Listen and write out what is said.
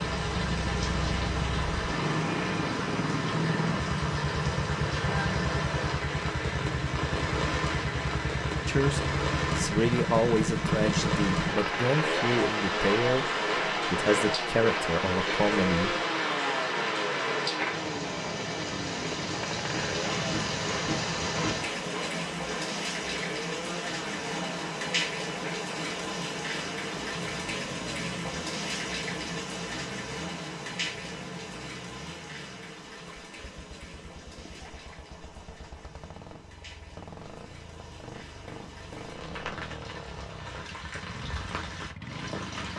It's really always a tragedy, but going through in detail, it has the character of a comedy.